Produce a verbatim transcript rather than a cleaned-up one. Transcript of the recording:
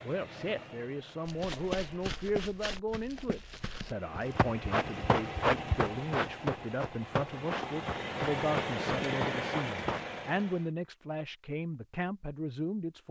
Well said, there is someone who has no fears about going into it, said I, pointing to the great white building which lifted up in front of us just till darkness settled over the scene. And when the next flash came the camp had resumed its